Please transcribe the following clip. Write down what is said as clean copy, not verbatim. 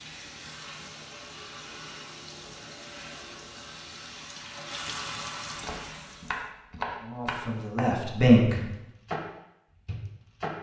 Off from the left, bank.